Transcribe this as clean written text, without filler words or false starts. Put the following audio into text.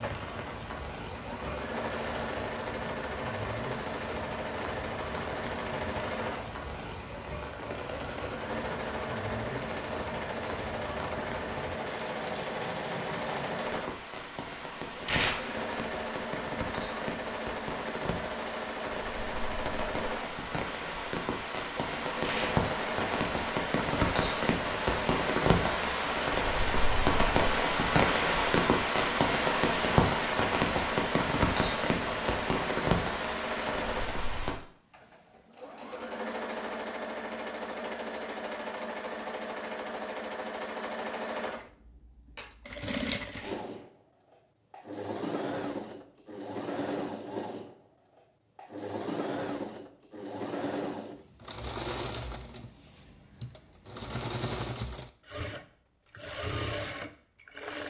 (no speech)